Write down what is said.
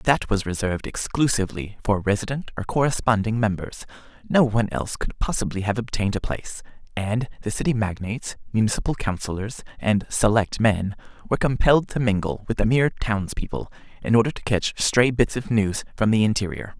That was reserved exclusively for resident or corresponding members. No one else could possibly have obtained a place, and the city magnates, municipal councillors, and select men were compelled to mingle with the mere townspeople in order to catch stray bits of news from the interior.